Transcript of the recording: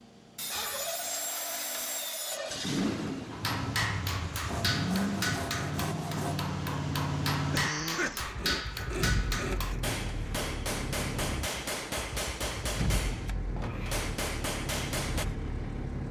(no speech)